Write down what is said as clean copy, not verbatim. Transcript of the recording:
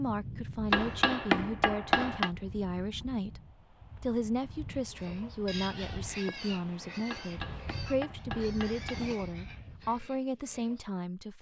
Mark could find no champion who dared to encounter the Irish Knight, till his nephew Tristram, who had not yet received the honors of knighthood, craved to be admitted to the order, offering at the same time to